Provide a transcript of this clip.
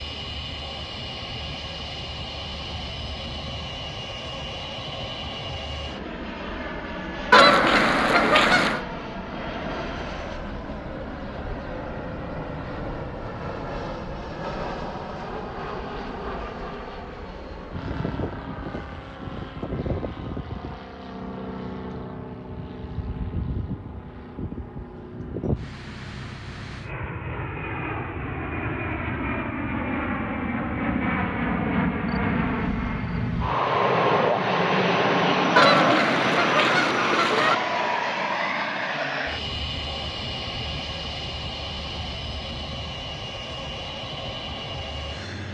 (no speech)